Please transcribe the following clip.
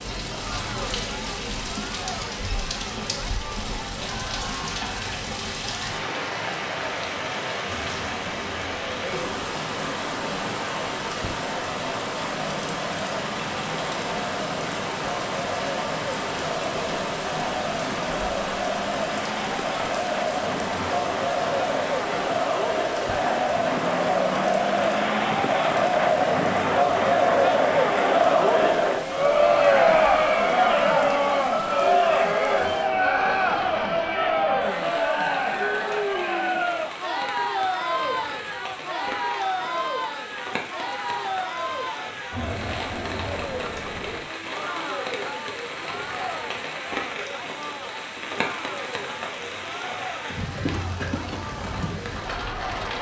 (no speech)